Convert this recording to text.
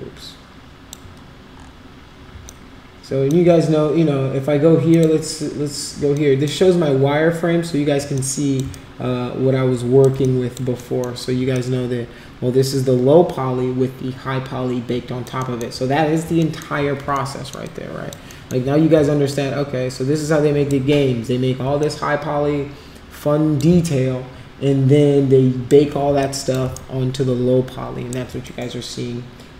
Oops. So you guys know, if I go here, let's go here. This shows my wireframe, so you guys can see what I was working with before. So you guys know that, well, this is the low poly with the high poly baked on top of it. So that is the entire process right there, right? Like now you guys understand, okay, so this is how they make the games. They make all this high poly fun detail, and then they bake all that stuff onto the low poly, and that's what you guys are seeing